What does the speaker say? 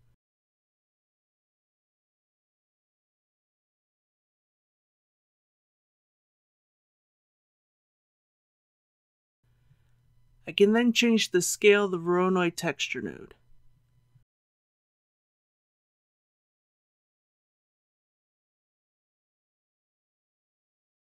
I can then change the scale of the Voronoi texture node.